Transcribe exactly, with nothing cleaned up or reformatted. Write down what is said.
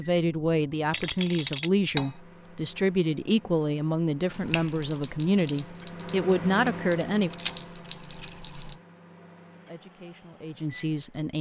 evaded away the opportunities of leisure, distributed equally among the different members of a community, it would not occur to any educational agencies and